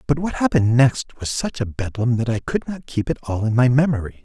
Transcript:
But what happened next was such a bedlam that I could not keep it all in my memory.